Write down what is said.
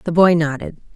The boy nodded.